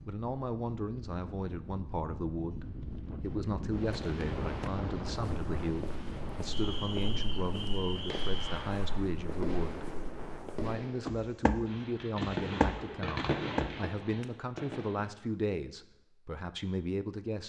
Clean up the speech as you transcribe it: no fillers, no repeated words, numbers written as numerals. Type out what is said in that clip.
But in all my wanderings I avoided one part of the wood. It was not till yesterday that I climbed to the summit of the hill and stood upon the ancient Roman road that threads the highest ridge of the wood. Writing this letter to you immediately on my getting back to town. I have been in the country for the last few days. Perhaps you may be able to guess